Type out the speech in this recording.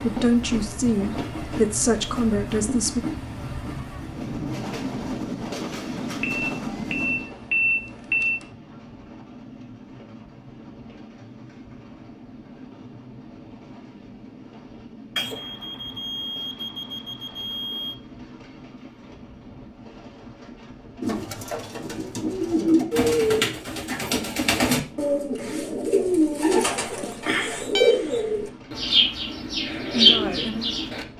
But don't you see that such conduct as this would...